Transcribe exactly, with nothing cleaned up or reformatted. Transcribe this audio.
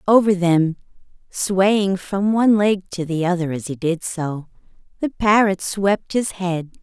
over them, swaying from one leg to the other as he did so. The parrot swept his head